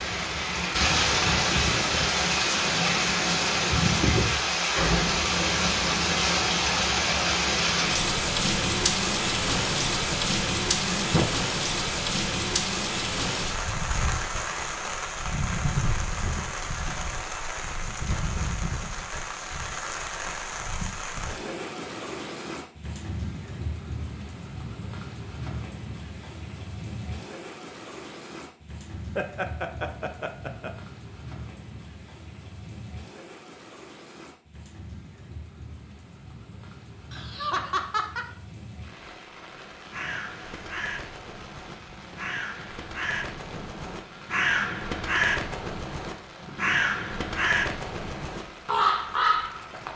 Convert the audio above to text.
(no speech)